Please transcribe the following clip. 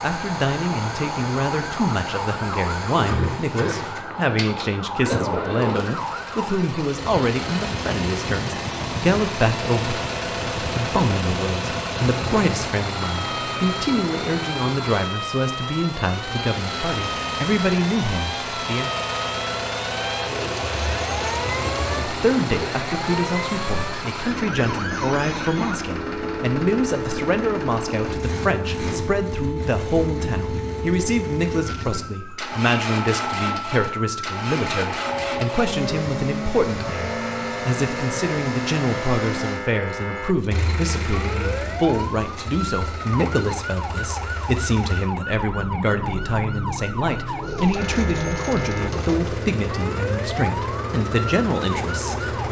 After dining and taking rather too much of the Hungarian wine, Nicholas, having exchanged kisses with the landowner, with whom he was already on the friendliest terms, galloped back over the abominable roads in the brightest frame of mind, continually urging on the driver so as to be in time for the governor's party. Everybody knew him here. Third day after Kutuzov's report, a country gentleman arrived from Moscow, and news of the surrender of Moscow to the French spread through the whole town. He received Nicholas brusquely, imagining this to be characteristically military, and questioned him with an important air, as if considering the general progress of affairs and approving or disapproving with full right to do so. Nicholas felt this. It seemed to him that everyone regarded the Italian in the same light, and he treated him cordially though with dignity and restraint. And the general interests